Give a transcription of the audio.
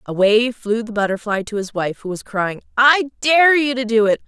Away flew the butterfly to his wife, who was crying, "I dare you to do it!